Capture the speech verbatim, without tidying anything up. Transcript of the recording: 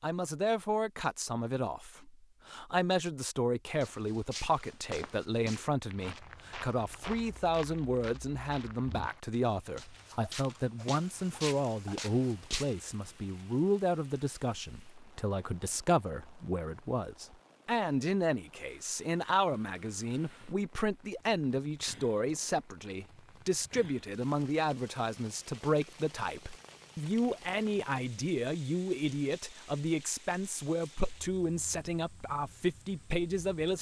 I must therefore cut some of it off. I measured the story carefully with the pocket tape that lay in front of me, cut off three thousand words and handed them back to the author. I felt that once and for all the old place must be ruled out of the discussion till I could discover where it was. And in any case, in our magazine, we print the end of each story separately, distributed among the advertisements to break the type. You any idea, you idiot, of the expense we're put to in setting up our fifty pages of illustration?